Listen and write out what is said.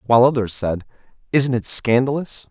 while others said, "Isn't it scandalous?"